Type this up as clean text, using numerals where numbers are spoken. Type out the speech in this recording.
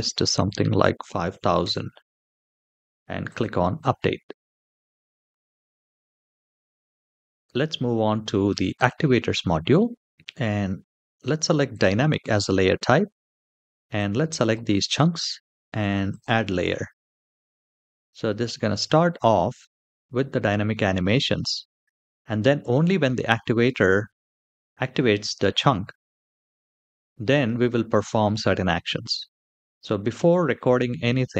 to something like 5,000 and click on Update. Let's move on to the Activators module, and let's select Dynamic as a layer type, and let's select these chunks and add layer. So this is going to start off with the dynamic animations, and then only when the activator activates the chunk, then we will perform certain actions. So before recording anything,